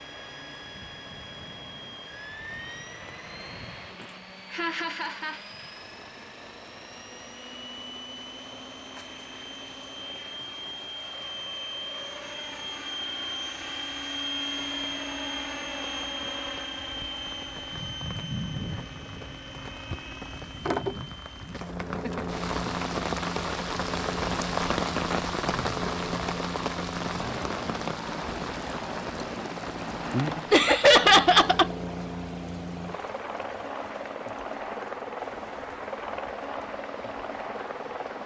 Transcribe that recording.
(no speech)